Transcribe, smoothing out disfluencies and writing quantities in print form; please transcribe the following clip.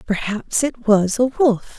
Perhaps it was a wolf.